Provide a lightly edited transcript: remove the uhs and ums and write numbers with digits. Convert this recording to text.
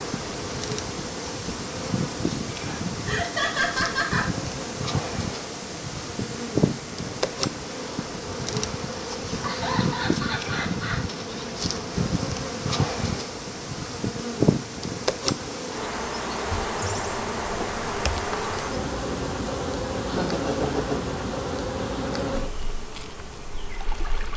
(no speech)